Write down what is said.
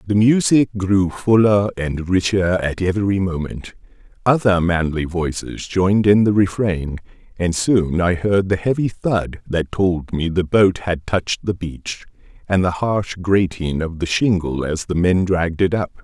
The music grew fuller and richer at every moment. Other manly voices joined in the refrain, and soon I heard the heavy thud that told me the boat had touched the beach, and the harsh grating of the shingle as the men dragged it up.